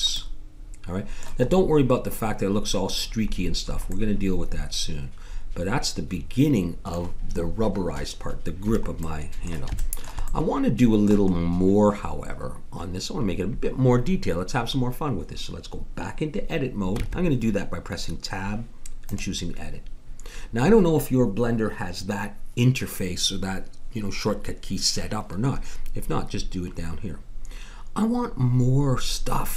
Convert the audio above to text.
All right. Now don't worry about the fact that it looks all streaky and stuff. We're going to deal with that soon. But that's the beginning of the rubberized part, the grip of my handle. I want to do a little more, however, on this. I want to make it a bit more detailed. Let's have some more fun with this. So let's go back into edit mode. I'm going to do that by pressing tab and choosing edit. Now I don't know if your Blender has that interface or that shortcut key set up or not. If not, just do it down here. I want more stuff